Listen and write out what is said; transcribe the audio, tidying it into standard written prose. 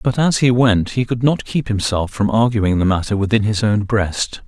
But as he went, he could not keep himself from arguing the matter within his own breast.